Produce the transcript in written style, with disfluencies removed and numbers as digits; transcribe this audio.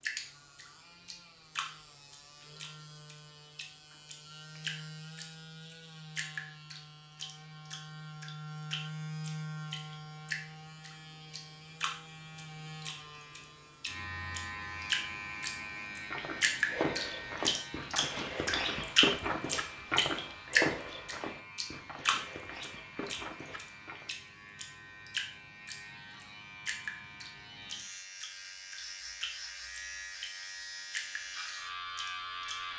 (no speech)